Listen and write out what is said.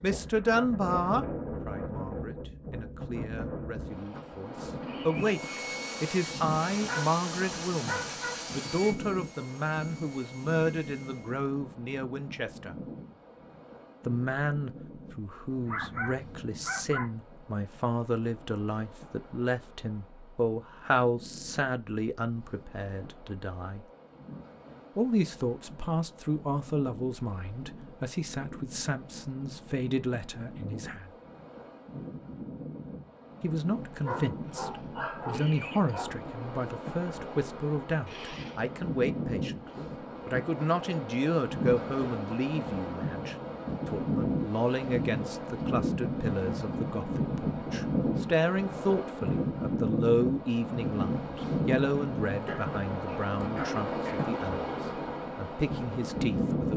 Mr. Dunbar," cried Margaret, in a clear, resolute voice, "awake! It is I, Margaret Wilmot, the daughter of the man who was murdered in the grove near Winchester." "The man through whose reckless sin my father lived a life that left him, oh, how sadly unprepared to die!" All these thoughts passed through Arthur Lovell's mind as he sat with Sampson's faded letter in his hand. He was not convinced, but was only horror-stricken by the first whisper of doubt. "I can wait patiently, but I could not endure to go home and leave you, Madge," thought Todman, lolling against the clustered pillars of the Gothic porch, staring thoughtfully at the low evening light, yellow and red behind the brown trunks of the elms, and picking his teeth with a